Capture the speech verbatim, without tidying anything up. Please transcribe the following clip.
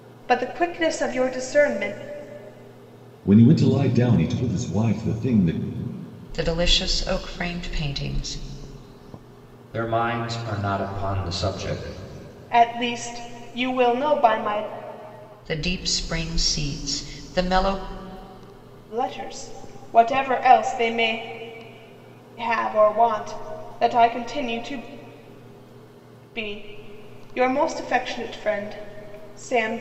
but the quickness of your discernment. When he went to lie down, he told his wife the thing that... The delicious oak-framed paintings. Their minds are not upon the subject. At least, you will know by my... The deep spring seeds, the mellow... letters, whatever else they may have or want, that I continue to be your most affectionate friend, Sam